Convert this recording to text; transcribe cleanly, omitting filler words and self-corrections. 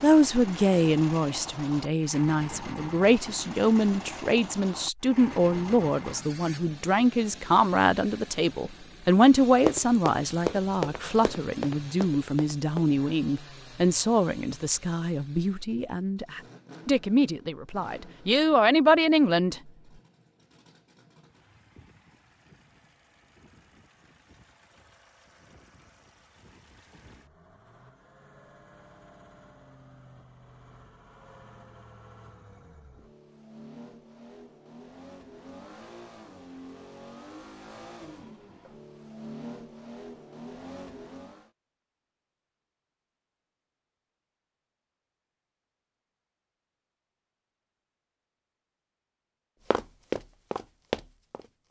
Those were gay and roistering days and nights when the greatest yeoman, tradesman, student, or lord was the one who drank his comrade under the table, and went away at sunrise like a lark fluttering with dew from his downy wing, and soaring into the sky of beauty and act. Dick immediately replied, "You or anybody in England."